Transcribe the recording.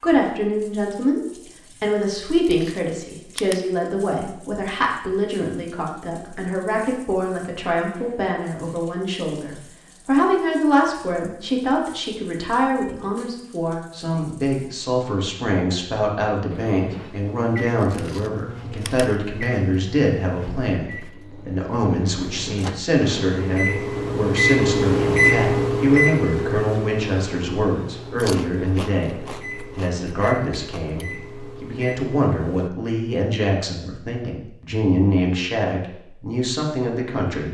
Good afternoon, gentlemen. And with a sweeping courtesy, Josie led the way, with her hat belligerently cocked up and her racket borne like a triumphal banner over one shoulder. For having heard the last word, she felt that she could retire with the honors of war. Some big sulfur springs spout out of the bank and run down to the river. The Confederate commanders did have a plan, and the omens, which seemed sinister to him, were sinister in fact. He remembered Colonel Winchester's words earlier in the day, and as the darkness came, he began to wonder what Lee and Jackson were thinking. Virginian named Shattuck knew something of the country